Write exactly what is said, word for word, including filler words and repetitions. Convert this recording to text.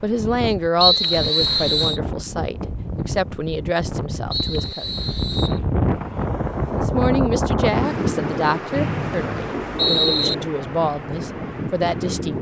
But his languor altogether was quite a wonderful sight, except when he addressed himself to his cousin. "This morning, Mister Jack," said the doctor, in allusion to his baldness, for that distinct